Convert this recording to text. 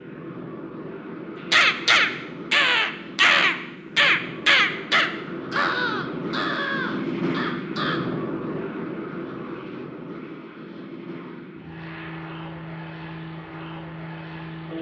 (no speech)